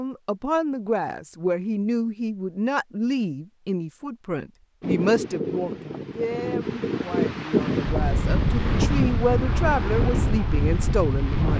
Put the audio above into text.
upon the grass where he knew he would not leave any footprint. He must have walked very quietly on the grass up to the tree where the traveler was sleeping and stolen the money.